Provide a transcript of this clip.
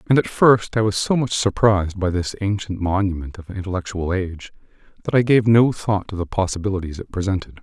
And at first I was so much surprised by this ancient monument of intellectual age that I gave no thought to the possibilities it presented.